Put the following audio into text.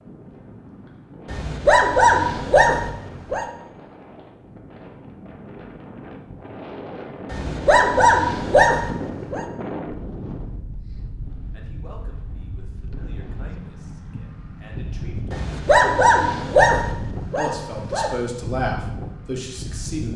And he welcomed me with familiar kindness again, and entreated me. Alice felt disposed to laugh, though she succeeded